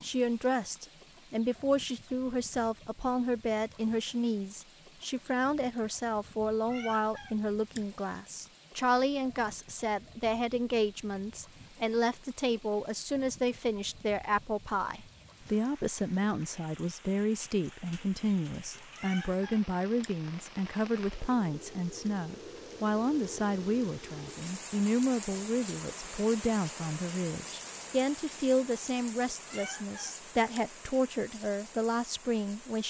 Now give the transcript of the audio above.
She undressed, and before she threw herself upon her bed in her chemise, she frowned at herself for a long while in her looking-glass. Charlie and Gus said they had engagements and left the table as soon as they finished their apple pie. The opposite mountainside was very steep and continuous, unbroken by ravines and covered with pines and snow, while on the side we were traveling, innumerable rivulets poured down from the ridge. Began to feel the same restlessness that had tortured her the last spring when she